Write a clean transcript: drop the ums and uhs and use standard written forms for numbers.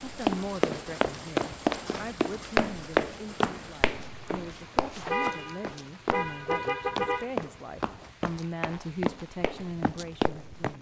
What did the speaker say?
I've done more than threaten him. I've whipped him and been in his life, and it was the thought of you that led me, in my rage, to spare his life from the man to whose protection and embrace you have flown.